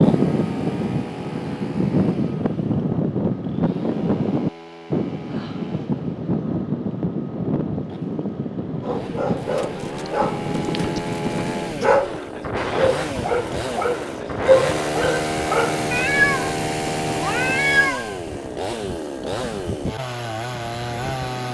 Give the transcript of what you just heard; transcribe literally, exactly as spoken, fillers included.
(no speech)